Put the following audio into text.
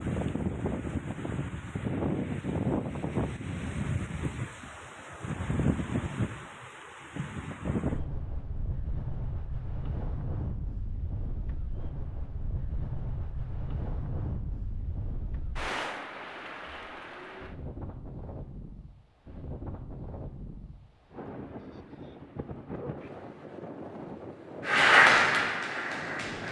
(no speech)